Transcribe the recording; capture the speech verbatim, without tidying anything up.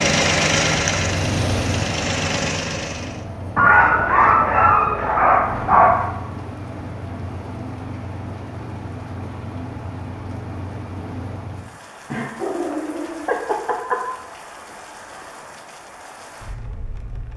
(no speech)